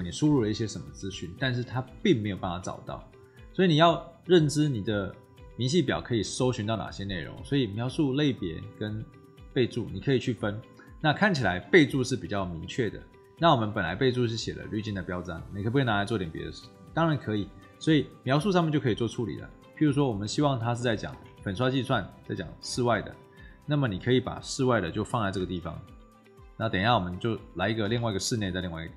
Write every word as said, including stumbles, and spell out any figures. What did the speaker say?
你输入了一些什么资讯，但是它并没有办法找到，所以你要认知你的明细表可以搜寻到哪些内容。所以描述、类别跟备注你可以去分。那看起来备注是比较明确的，那我们本来备注是写了滤镜的标章，你可不可以拿来做点别的事？当然可以，所以描述上面就可以做处理了。譬如说我们希望它是在讲粉刷计算，在讲室外的，那么你可以把室外的就放在这个地方，那等一下我们就来一个另外一个室内，在另外一个地